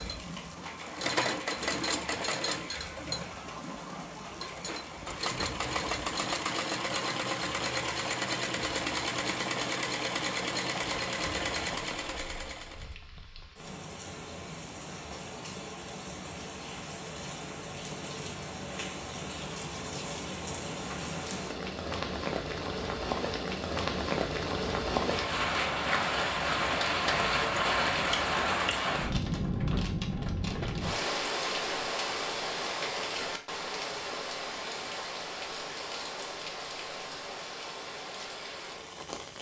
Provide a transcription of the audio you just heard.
(no speech)